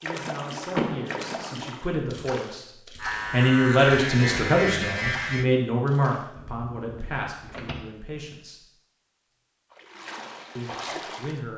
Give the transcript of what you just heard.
It is now 7 years since you quitted the forest, and in your letters to Mr. Heatherstone you made no remark upon what had passed between you and Patience. Win her